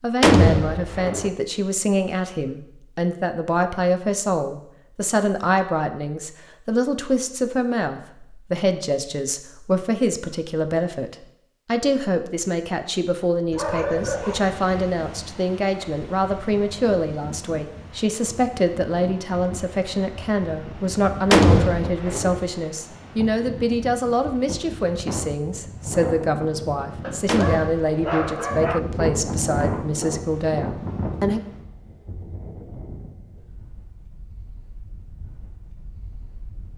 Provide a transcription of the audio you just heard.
A vain man might have fancied that she was singing at him, and that the byplay of her soul, the sudden eye-brightenings, the little twists of her mouth, the head gestures, were for his particular benefit. I do hope this may catch you before the newspapers, which I find announced the engagement rather prematurely last week. She suspected that Lady Tallant's affectionate candour was not unadulterated with selfishness. "You know that Biddy does a lot of mischief when she sings," said the governor's wife, sitting down in Lady Bridget's vacant place beside Mrs. Gildea. And